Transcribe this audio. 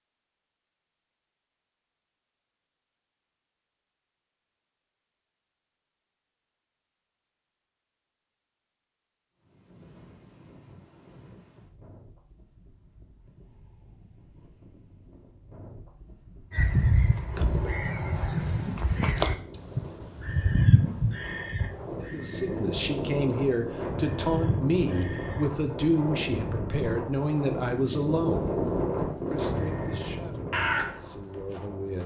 She came here to taunt me with the doom she had prepared, knowing that I was alone. Restraint the shadows, said Senor Juliet.